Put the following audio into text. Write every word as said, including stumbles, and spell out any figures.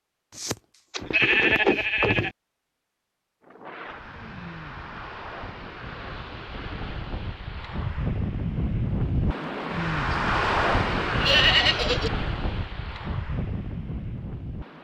(no speech)